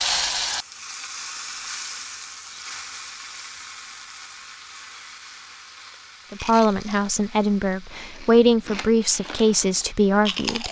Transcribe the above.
The Parliament House in Edinburgh, waiting for briefs of cases to be argued.